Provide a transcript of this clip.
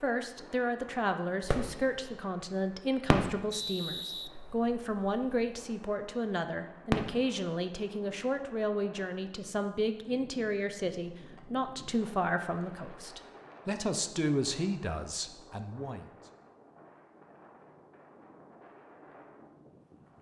First, there are the travelers who skirt the continent in comfortable steamers, going from one great seaport to another, and occasionally taking a short railway journey to some big interior city not too far from the coast. Let us do as he does and wait.